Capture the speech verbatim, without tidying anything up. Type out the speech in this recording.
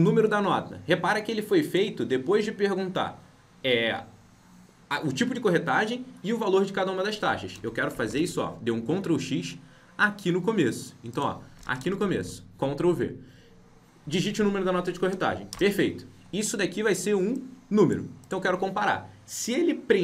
número da nota. Repara que ele foi feito depois de perguntar é, a, o tipo de corretagem e o valor de cada uma das taxas. Eu quero fazer isso, ó, dei um control X aqui no começo. Então, ó, aqui no começo, control V. Digite o número da nota de corretagem. Perfeito. Isso daqui vai ser um número. Então, eu quero comparar. Se ele preencher